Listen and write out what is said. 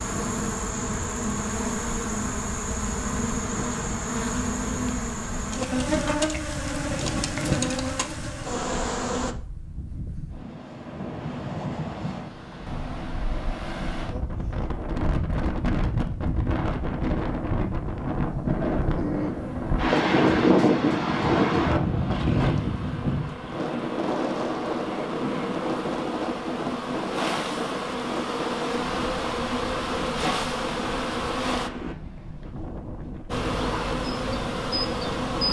(no speech)